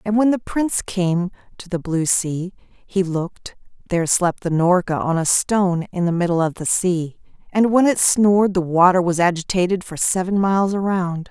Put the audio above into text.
And when the prince came to the blue sea, he looked. There slept the Norka on a stone in the middle of the sea. And when it snored, the water was agitated for 7 miles around.